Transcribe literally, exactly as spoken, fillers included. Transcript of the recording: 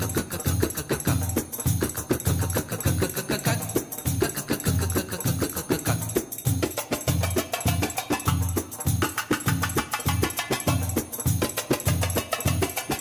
(no speech)